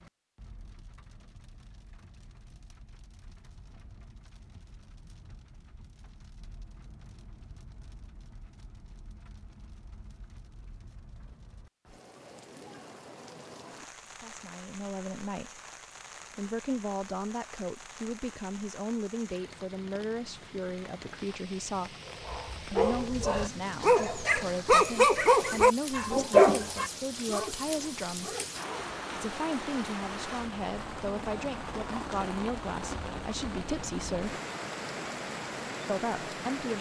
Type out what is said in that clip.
Past 9 and 11 at night. When Birkenwald donned that coat, he would become his own living bait for the murderous fury of the creature he saw. And I know whose it is now, retorted Griffin, and I know whose whiskey it is that filled you up high as a drum. It's a fine thing to have a strong head, though if I drank what you've got in your glass, I should be tipsy, sir. Filled up, empty of